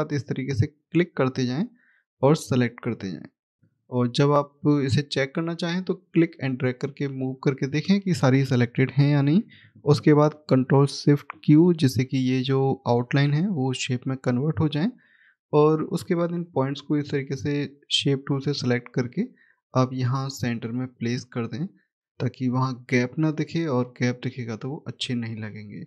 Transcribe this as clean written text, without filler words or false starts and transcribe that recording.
इस तरीके से क्लिक करते जाएं और सेलेक्ट करते जाएं। और जब आप इसे चेक करना चाहें तो क्लिक एंड ड्रैग करके मूव करके देखें कि सारी सेलेक्टेड हैं या नहीं। उसके बाद कंट्रोल शिफ्ट क्यू, जिससे कि ये जो आउटलाइन है वो शेप में कन्वर्ट हो जाए। और उसके बाद इन पॉइंट्स को इस तरीके से शेप टूल से सेलेक्ट करके आप यहाँ सेंटर में प्लेस कर दें, ताकि वहाँ गैप ना दिखे, और गैप दिखेगा तो वो अच्छे नहीं लगेंगे।